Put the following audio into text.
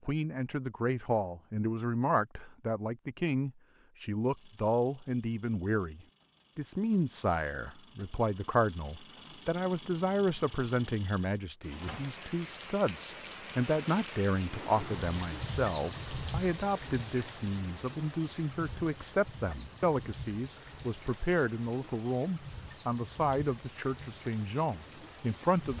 Queen entered the great hall, and it was remarked that, like the king, she looked dull and even weary. "This means, sire," replied the cardinal, "that I was desirous of presenting her Majesty with these 2 studs, and that, not daring to offer them myself, I adopted this means of inducing her to accept them. The delicacies was prepared in the little room on the side of the Church of St. Jean, in front of